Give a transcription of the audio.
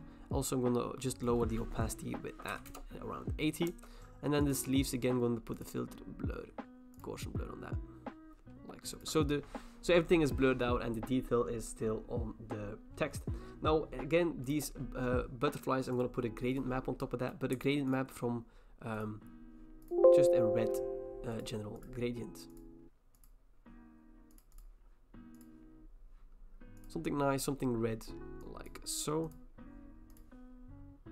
Also, I'm going to just lower the opacity at around 80. And then the sleeves, again, going to put the filtered blur, Gaussian blur on that, like so. So everything is blurred out and the detail is still on the text. Now, again, these butterflies, I'm going to put a gradient map on top of that, but a gradient map from just a red general gradient. Something nice, something red, like so.